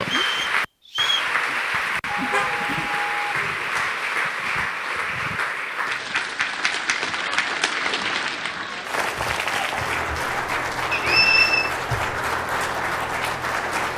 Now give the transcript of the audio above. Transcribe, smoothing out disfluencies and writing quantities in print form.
(no speech)